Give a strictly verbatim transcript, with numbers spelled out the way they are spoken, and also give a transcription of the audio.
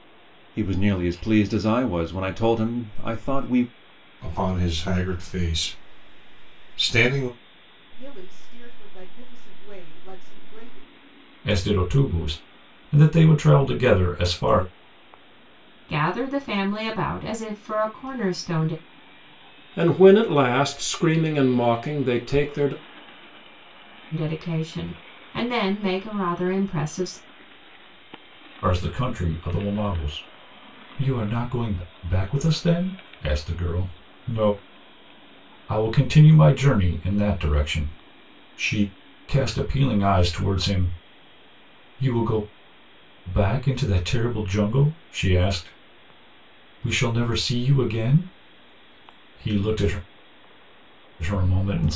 He was nearly as pleased as I was when I told him I thought we... Upon his haggard face, standing... Nearly steered her magnificent way like some great... As did Otubus, and that they would travel together as far... Gathered the family about as if for a cornerstone. And when at last, screaming and mocking, they take their... dedication, and then make a rather impressive... As the country of the Wamabos. You are not going back with us then? Asked the girl. No. I will continue my journey in that direction. She cast appealing eyes towards him. You will go back into that terrible jungle? She asked. We shall never see you again? He looked at her, at her a moment and